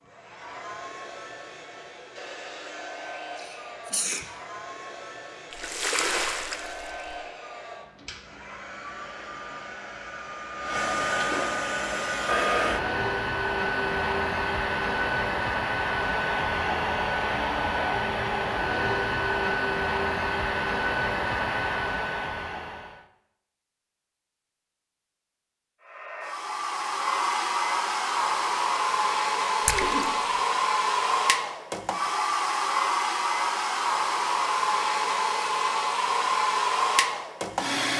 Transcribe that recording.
(no speech)